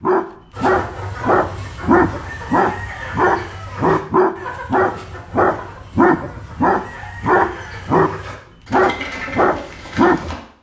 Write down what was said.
(no speech)